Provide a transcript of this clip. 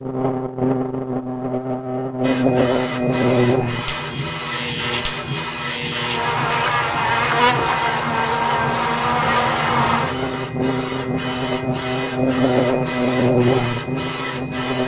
(no speech)